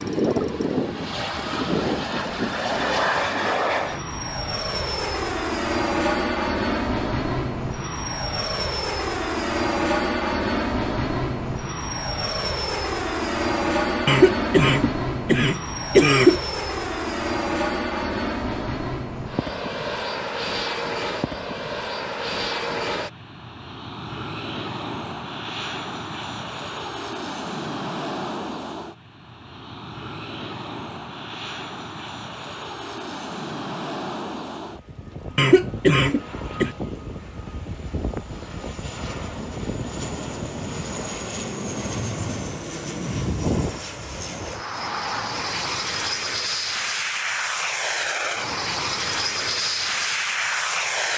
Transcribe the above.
(no speech)